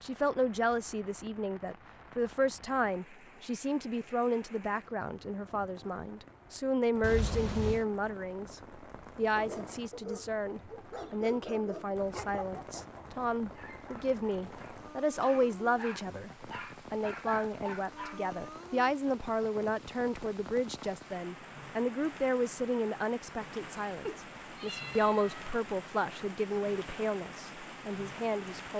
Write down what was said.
She felt no jealousy this evening that, for the first time, she seemed to be thrown into the background in her father's mind. Soon they merged into mere mutterings. The eyes had ceased to discern, and then came the final silence. "Tom, forgive me. Let us always love each other." And they clung and wept together. The eyes in the parlor were not turned toward the bridge just then, and the group there was sitting in unexpected silence. The almost purple flush had given way to paleness, and his hand was cold.